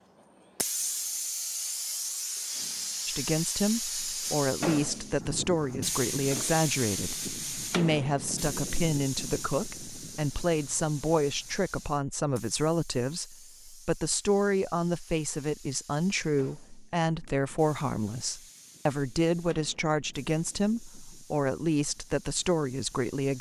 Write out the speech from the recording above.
against him, or at least that the story is greatly exaggerated. He may have stuck a pin into the cook and played some boyish trick upon some of his relatives, but the story on the face of it is untrue and therefore harmless. Ever did what is charged against him, or at least that the story is greatly exaggerated.